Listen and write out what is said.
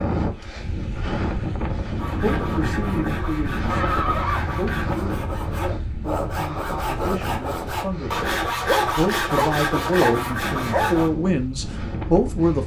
Both provide the world between four winds. Both were the